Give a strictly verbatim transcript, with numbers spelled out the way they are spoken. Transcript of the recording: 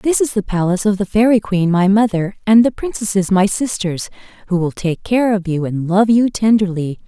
This is the palace of the Fairy Queen, my mother, and the princesses, my sisters, who will take care of you and love you tenderly.